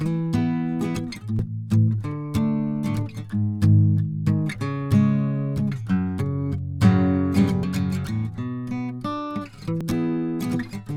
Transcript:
(no speech)